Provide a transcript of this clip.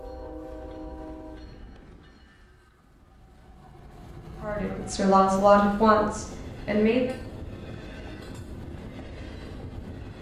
Parted with Sir Lancelot at once, and made